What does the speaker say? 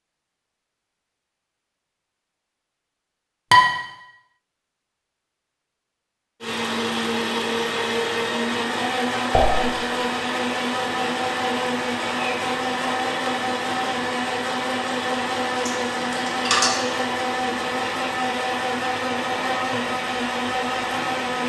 (no speech)